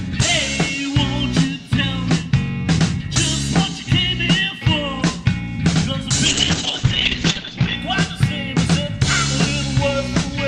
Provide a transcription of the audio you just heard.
(no speech)